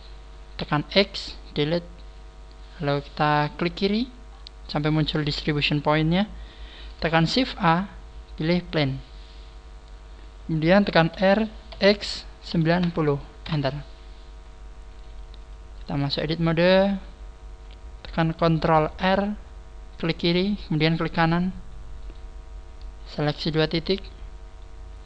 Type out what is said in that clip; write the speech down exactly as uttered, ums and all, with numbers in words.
tekan X, delete, lalu kita klik kiri sampai muncul distribution point-nya, tekan Shift A, pilih plane, kemudian tekan R, X sembilan puluh, enter. Kita masuk edit mode, tekan Ctrl R, klik kiri, kemudian klik kanan, seleksi dua titik,